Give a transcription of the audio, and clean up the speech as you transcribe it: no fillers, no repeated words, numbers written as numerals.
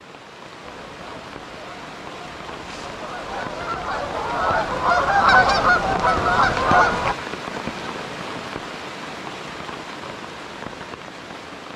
(no speech)